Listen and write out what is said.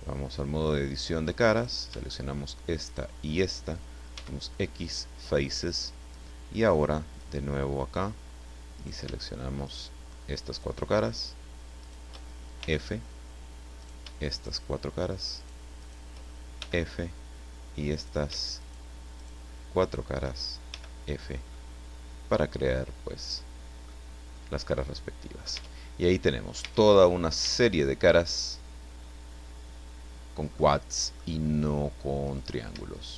Vamos al modo de edición de caras, seleccionamos esta y esta, damos X, Faces, y ahora de nuevo acá y seleccionamos estas 4 caras, F, estas 4 caras, F, y estas 4 caras, F, para crear pues las caras respectivas. Y ahí tenemos toda una serie de caras con quads y no con triángulos.